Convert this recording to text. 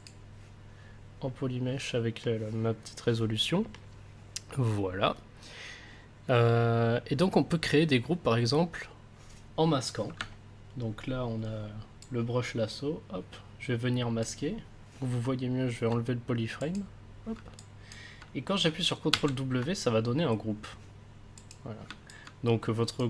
en polymesh avec ma petite résolution. Voilà. Et donc on peut créer des groupes par exemple en masquant. Donc là on a le brush lasso, hop, je vais venir masquer. Vous voyez mieux, je vais enlever le polyframe. Hop. Et quand j'appuie sur CTRL W, ça va donner un groupe. Voilà. Donc votre